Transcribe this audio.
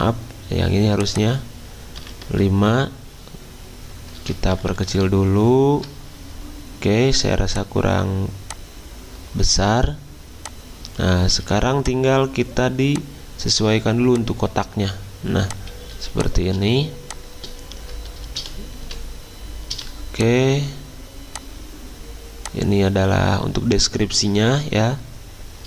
maaf, yang ini harusnya 5, kita perkecil dulu. Oke, saya rasa kurang besar. Nah, sekarang tinggal kita disesuaikan dulu untuk kotaknya. Nah, seperti ini. Oke, ini adalah untuk deskripsinya ya.